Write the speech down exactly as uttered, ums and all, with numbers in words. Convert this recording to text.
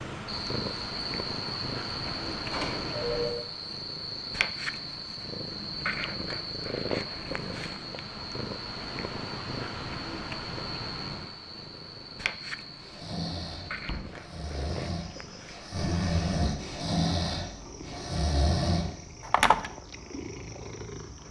(no speech)